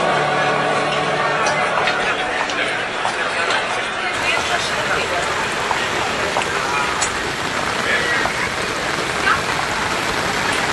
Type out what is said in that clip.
(no speech)